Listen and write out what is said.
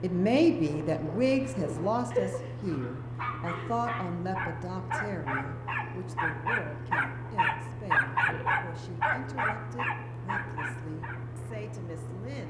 It may be that Riggs has lost us here, a thought on Lepidoptera, which the world can ill spare, for she interrupted breathlessly. Say to Miss Lynn